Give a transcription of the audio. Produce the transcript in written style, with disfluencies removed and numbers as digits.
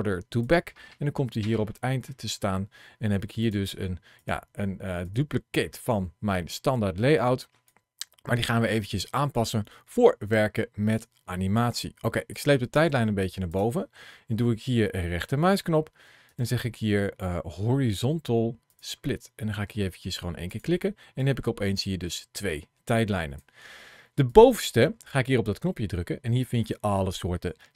to back. En dan komt hij hier op het eind te staan. En dan heb ik hier dus een duplicate van mijn standaard layout. Maar die gaan we eventjes aanpassen voor werken met animatie. Oké, ik sleep de tijdlijn een beetje naar boven. Dan doe ik hier een rechtermuisknop. Dan zeg ik hier horizontal split. En dan ga ik hier eventjes gewoon 1 keer klikken. En dan heb ik opeens hier dus 2 tijdlijnen. De bovenste ga ik hier op dat knopje drukken. En hier vind je alle soorten